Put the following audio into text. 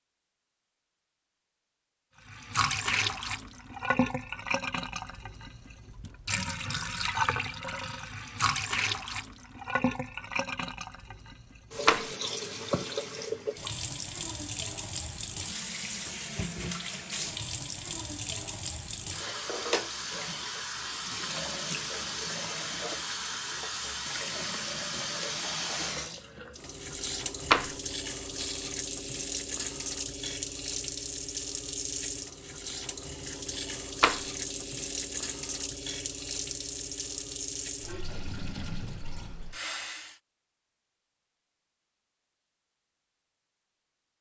(no speech)